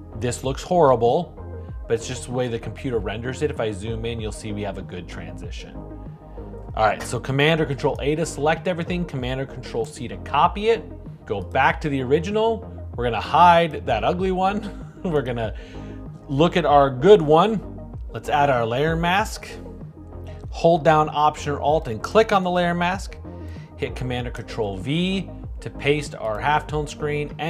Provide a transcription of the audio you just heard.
This looks horrible, but it's just the way the computer renders it. If I zoom in, you'll see we have a good transition. All right, so Command or Control A to select everything, Command or Control C to copy it. Go back to the original. We're gonna hide that ugly one. We're gonna look at our good one. Let's add our layer mask. Hold down Option or Alt and click on the layer mask. Hit Command or Control V to paste our halftone screen.